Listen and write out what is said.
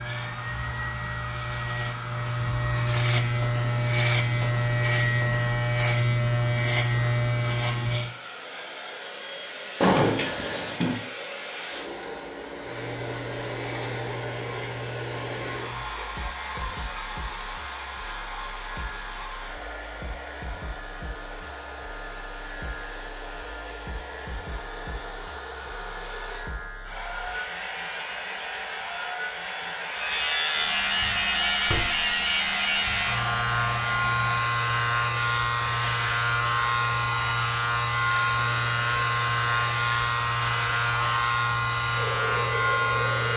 (no speech)